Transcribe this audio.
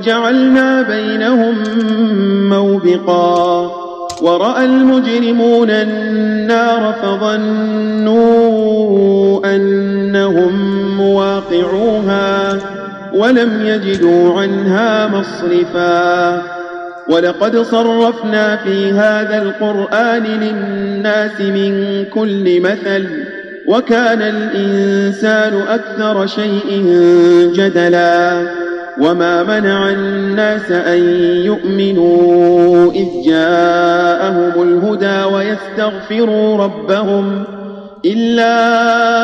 جعلنا بينهم موبقا ورأى المجرمون النار فظنوا أنهم مواقعوها ولم يجدوا عنها مصرفا ولقد صرفنا في هذا القرآن للناس من كل مثل وكان الإنسان أكثر شيء جدلا وما منع الناس أن يؤمنوا إذ جاءهم الهدى ويستغفروا ربهم إلا